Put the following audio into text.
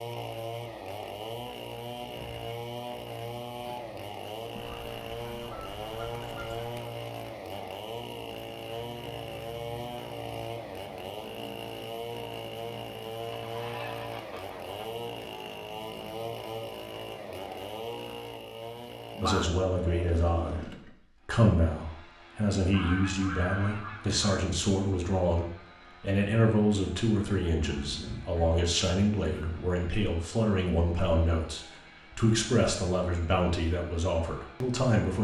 Was as well agreed as odd. Come now, hasn't he used you badly? His sergeant's sword was drawn, and at intervals of 2 or 3 inches along its shining blade were impaled fluttering 1-pound notes to express the lover's bounty that was offered. A little time before